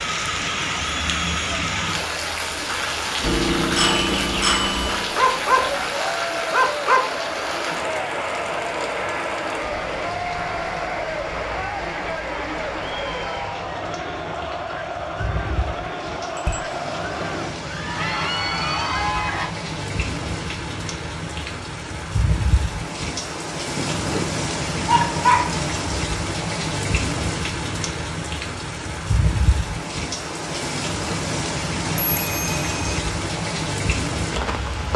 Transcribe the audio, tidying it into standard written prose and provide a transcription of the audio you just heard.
(no speech)